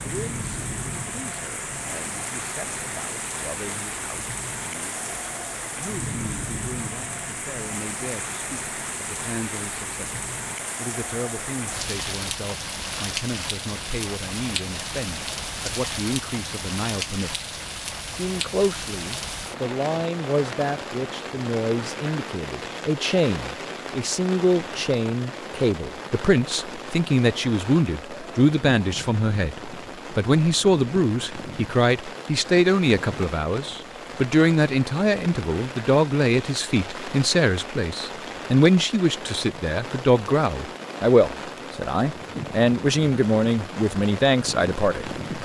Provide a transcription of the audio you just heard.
Twins and he sets about rubbing out no human being like the Pharaoh may dare to speak of the plans of his successor. It is a terrible thing to say to oneself, my tenant does not pay what I need and spend at what the increase of the Nile permits. Seen closely, the line was that which the noise indicated. A chain. A single chain cable. The prince, thinking that she was wounded, drew the bandage from her head. But when he saw the bruise, he cried. He stayed only a couple of hours, but during that entire interval the dog lay at his feet in Sarah's place. And when she wished to sit there, the dog growled. I will, said I, and wishing him good morning, with many thanks, I departed.